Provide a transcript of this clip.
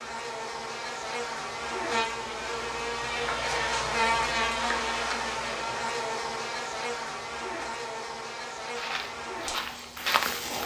(no speech)